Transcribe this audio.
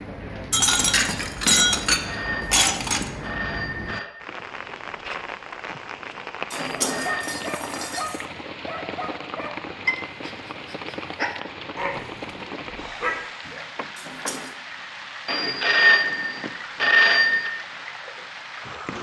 (no speech)